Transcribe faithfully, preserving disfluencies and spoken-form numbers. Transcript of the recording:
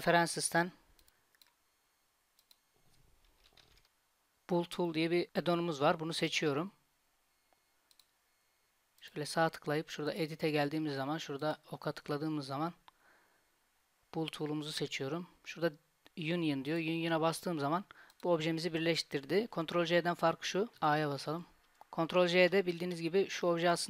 Referenses'ten Bull Tool diye bir add-on'umuz var. Bunu seçiyorum. Şöyle sağ tıklayıp şurada Edit'e geldiğimiz zaman, şurada oka tıkladığımız zaman Bull Tool'umuzu seçiyorum. Şurada Union diyor. Union'a bastığım zaman bu objemizi birleştirdi. Ctrl C'den farkı şu. A'ya basalım. Ctrl C'de bildiğiniz gibi şu obje aslında